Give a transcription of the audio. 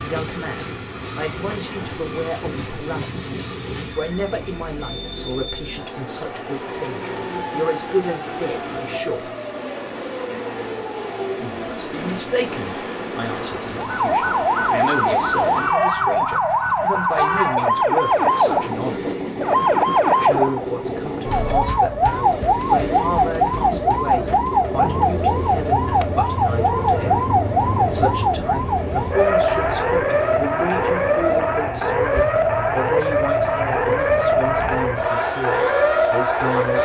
Young man, I advise you to beware of paralysis, for I never in my life saw a patient in such great danger. You're as good as dead, I'm sure." "You must be mistaken," I answered in confusion. "I am only a servant and a stranger, and am by no means worthy of such an honour. Jove, what's come to pass that now, my armour and passed away, art mute in heaven and but an idle tale? At such a time the horns should squat, the raging bull hold sway, while they white hair beneath swan's down conceal. His garners